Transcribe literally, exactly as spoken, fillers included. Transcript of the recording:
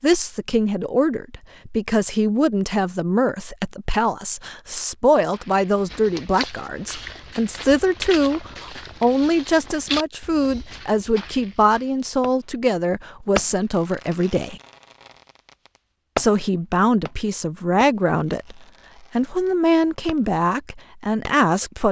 This the king had ordered, because he wouldn't have the mirth at the palace spoilt by those dirty blackguards, and thither too only just as much food as would keep body and soul together was sent over every day. So he bound a piece of rag round it, and when the man came back and asked what